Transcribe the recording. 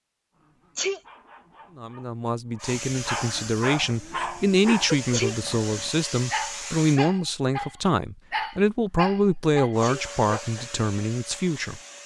Phenomena must be taken into consideration in any treatment of the solar system through enormous length of time, and it will probably play a large part in determining its future.